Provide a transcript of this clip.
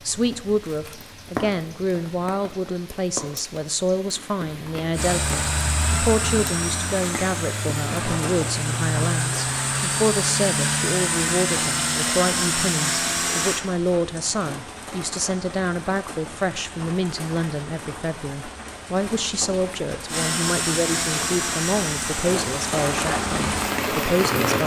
Sweet woodruff again grew in wild woodland places where the soil was fine and the air delicate. Poor children used to go and gather it for her up in the woods on the higher lands, and for this service she always rewarded her with bright new pennies, of which my lord, her son, used to send her down a bagful fresh from the mint in London every February. Why was she so obdurate to one who might be ready to include Clement in the proposal as far as Jacques went?